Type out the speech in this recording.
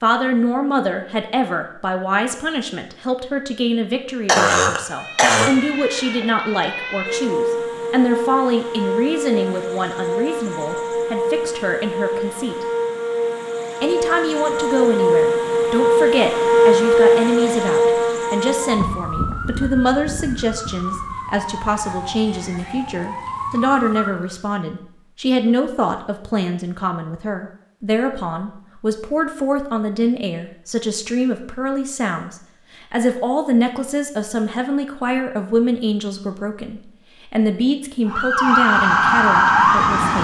father nor mother had ever, by wise punishment, helped her to gain a victory over herself, and do what she did not like or choose, and their folly in reasoning with one unreasonable had fixed her in her conceit. Anytime you want to go anywhere, don't forget, as you've got enemies about, and just send for me. But to the mother's suggestions as to possible changes in the future, the daughter never responded. She had no thought of plans in common with her. Thereupon was poured forth on the dim air such a stream of pearly sounds, as if all the necklaces of some heavenly choir of women angels were broken, and the beads came pelting down in a cataract of heartless hate.